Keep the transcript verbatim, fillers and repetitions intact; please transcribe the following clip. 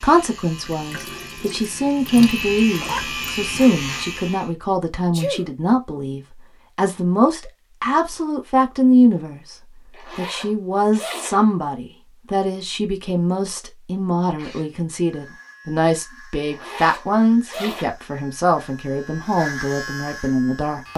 Consequence was that she soon came to believe, so soon she could not recall the time when she did not believe, as the most absolute fact in the universe, that she was somebody. That is, she became most immoderately conceited. The nice, big, fat ones he kept for himself and carried them home to let them ripen in the dark.